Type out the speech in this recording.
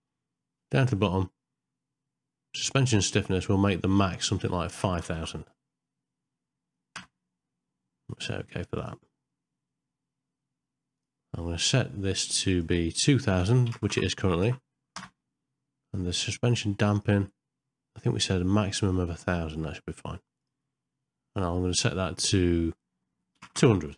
Down to the bottom. Suspension stiffness will make the max something like 5,000. Let's say okay for that. I'm going to set this to be 2,000, which it is currently. And the suspension damping, I think we said a maximum of 1,000. That should be fine. And I'm going to set that to 200.